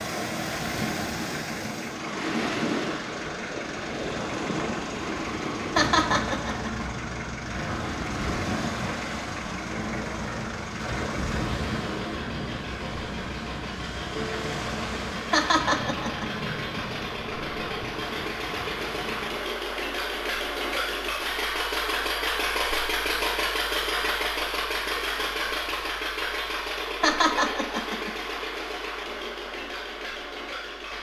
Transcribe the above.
(no speech)